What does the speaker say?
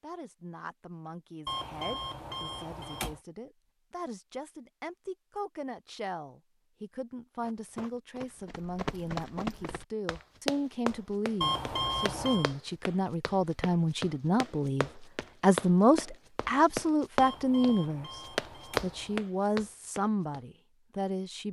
"That is not the monkey's head," he said as he tasted it. "That is just an empty coconut shell." He couldn't find a single trace of the monkey in that monkey stew. Soon came to believe, so soon that she could not recall the time when she did not believe, as the most absolute fact in the universe, that she was somebody. That is, she